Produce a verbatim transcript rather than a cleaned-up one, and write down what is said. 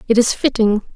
It is fitting